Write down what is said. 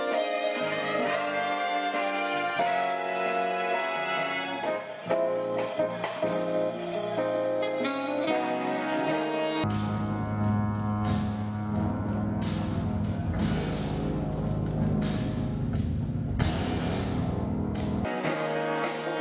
(no speech)